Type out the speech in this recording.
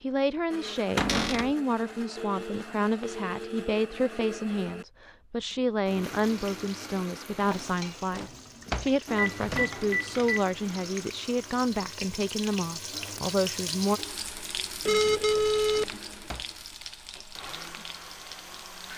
He laid her in the shade, and carrying water from the swamp in the crown of his hat, he bathed her face and hands, but she lay in unbroken stillness without a sign of life. She had found Freckles' boots so large and heavy that she had gone back and taken them off, although she was more...